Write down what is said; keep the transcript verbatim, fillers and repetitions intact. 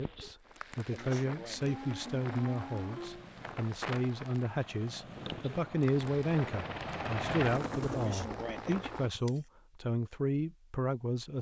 with the treasure safely stowed in their holds, and the slaves under hatches, the buccaneers weighed anchor and stood out for the bar, each vessel towing three piraguas